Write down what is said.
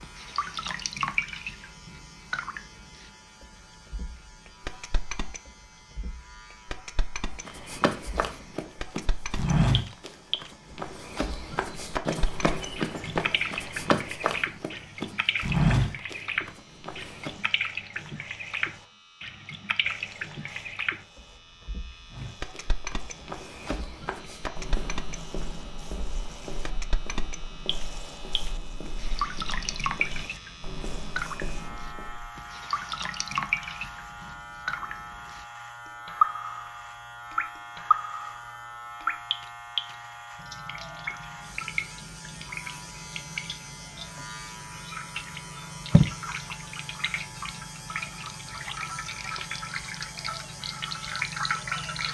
(no speech)